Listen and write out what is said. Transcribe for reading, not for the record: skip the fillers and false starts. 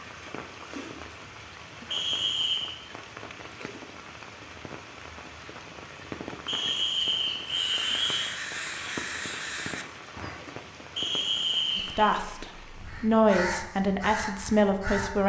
Dust, noise, and an acid smell of perspiration